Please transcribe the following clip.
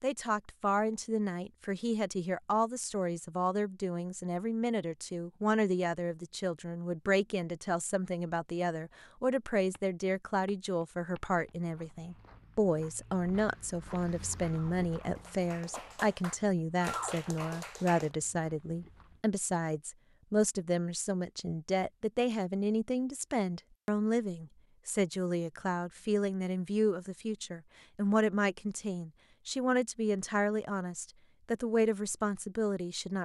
They talked far into the night, for he had to hear all the stories of all their doings, and every minute or two one or the other of the children would break in to tell something about the other, or to praise their dear Cloudy Jewel for her part in everything. Boys are not so fond of spending money at fairs, I can tell you that, said Nora, rather decidedly. And besides, most of them are so much in debt that they haven't anything to spend. Their own living, said Julia Cloud, feeling that in view of the future and what it might contain, she wanted to be entirely honest, that the weight of responsibility should not